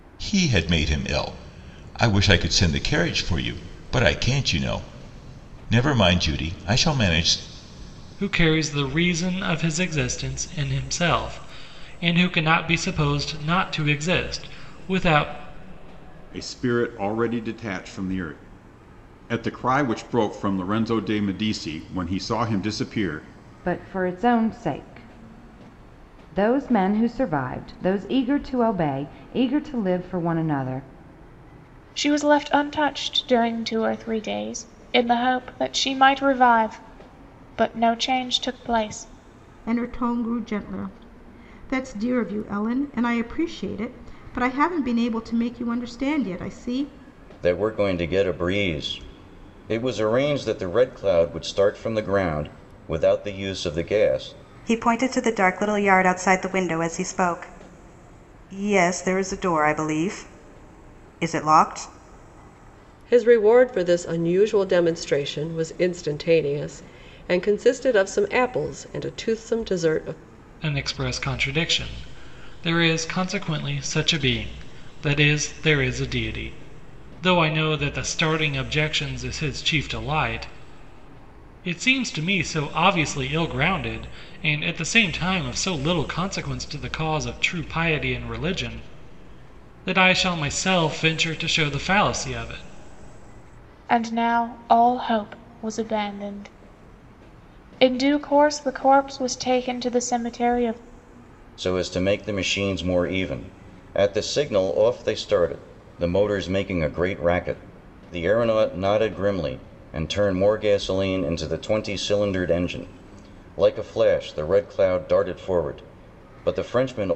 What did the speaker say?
He had made him ill. I wish I could send the carriage for you; but I can't, you know." "Never mind, Judy. I shall manage." "Who carries the reason of his existence in himself, and who cannot be supposed not to exist, without a spirit already detached from the earth." At the cry which broke from Lorenzo de' Medici when he saw him disappear, "But for its own sake." Those men who survived, those eager to obey, eager to live for one another. She was left untouched during 2 or 3 days, in the hope that she might revive, but no change took place. And her tone grew gentler. "That's dear of you, Ellen, and I appreciate it, but I haven't been able to make you understand yet, I see." "That we're going to get a breeze. It was arranged that the Red Cloud would start from the ground without the use of the gas." He pointed to the dark little yard outside the window as he spoke. "Yes, there is a door, I believe. Is it locked?" His reward for this unusual demonstration was instantaneous, and consisted of some apples and a toothsome dessert of an express contradiction. There is, consequently, such a being. That is, there is a deity. Though I know that the starting objections is his chief delight, it seems to me so obviously ill-grounded, and at the same time of so little consequence to the cause of true piety and religion, that I shall myself venture to show the fallacy of it." And now all hope was abandoned. In due course the corpse was taken to the cemetery of so as to make the machines more even. At the signal off they started, the motors making a great racket. The aeronaut nodded grimly and turned more gasoline into the 20-cylindered engine. Like a flash, the Red Cloud darted forward, but the Frenchman